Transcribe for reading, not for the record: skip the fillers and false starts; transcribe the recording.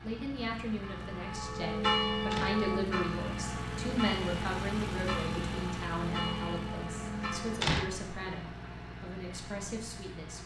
Late in the afternoon of the next day, behind a livery horse, two men were covering the roadway between town and the Hallett place. This was a pure soprano, of an expressive sweetness,